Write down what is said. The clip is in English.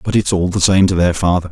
but it's all the same to their father.